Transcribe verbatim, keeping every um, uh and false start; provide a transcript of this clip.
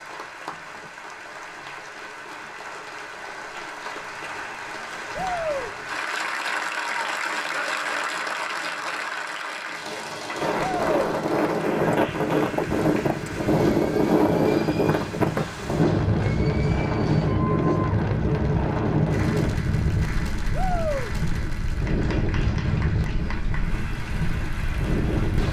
(no speech)